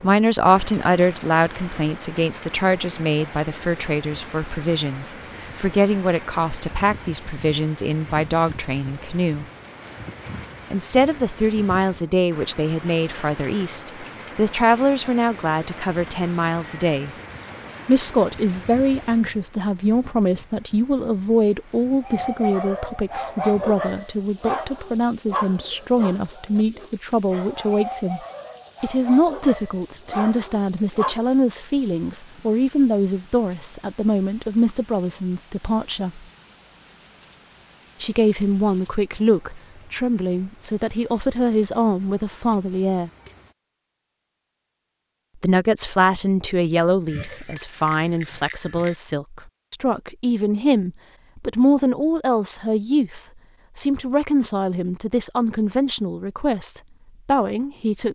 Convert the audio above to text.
Miners often uttered loud complaints against the charges made by the fur traders for provisions, forgetting what it cost to pack these provisions in by dog train and canoe. Instead of the 30 miles a day which they had made farther east, the travelers were now glad to cover 10 miles a day. Miss Scott is very anxious to have your promise that you will avoid all disagreeable topics with your brother till the doctor pronounces him strong enough to meet the trouble which awaits him. It is not difficult to understand Mr. Challoner's feelings, or even those of Doris, at the moment of Mr. Brotherson's departure. She gave him one quick look, trembling so that he offered her his arm with a fatherly air. The nuggets flattened to a yellow leaf, as fine and flexible as silk. Struck even him, but more than all else her youth, seemed to reconcile him to this unconventional request. Bowing, he took